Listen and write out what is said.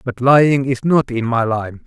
But lying is not in my line.